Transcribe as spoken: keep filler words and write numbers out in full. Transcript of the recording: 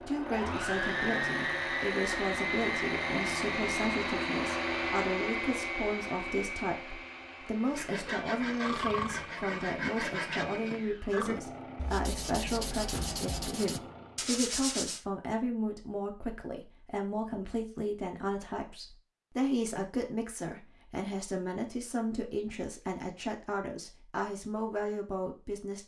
Two great excitability, irresponsibility, and supersensitiveness are the weakest points of this type. The most extraordinary things from the most extraordinary places are special preferences to him. He recovers from every mood more quickly and more completely than other types. That he is a good mixer and has the magnetism to interest and attract others are his most valuable business